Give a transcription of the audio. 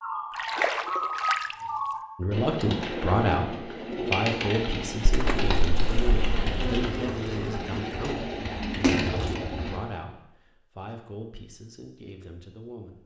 The reluctant brought out 5 gold pieces and gave them to the lord. Then before Haman was done counting, the reluctant brought out 5 gold pieces and gave them to the woman.